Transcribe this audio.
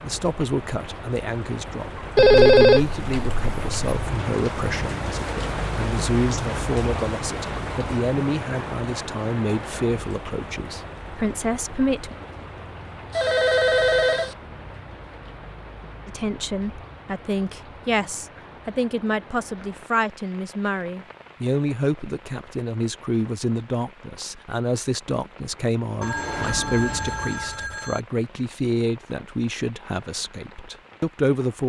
The stoppers were cut and the anchors dropped. They had immediately recovered herself from her repression, as it were, and resumed her former velocity. But the enemy had by this time made fearful approaches. Princess, permit... Attention. I think it might possibly frighten Miss Murray. The only hope of the captain and his crew was in the darkness, and as this darkness came on, my spirits decreased, for I greatly feared that we should have escaped. I looked over the